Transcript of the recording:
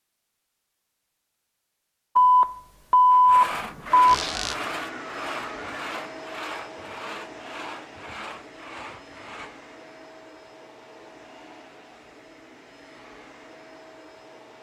(no speech)